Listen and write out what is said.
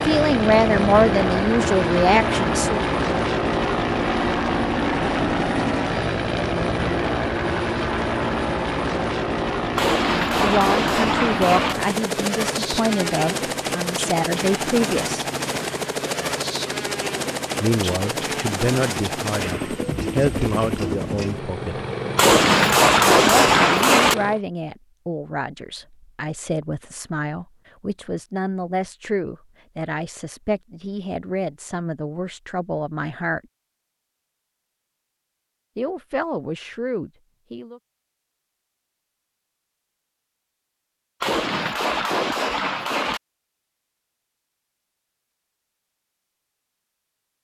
feeling rather more than the usual reactions. The long country walk I had been disappointed of on the Saturday previous. Meanwhile, should Bernard be hard up, help him out of your own pocket. What are you driving at, Old Rogers? I said with a smile, which was none the less true that I suspected he had read some of the worst trouble of my heart. The old fellow was shrewd. He looked...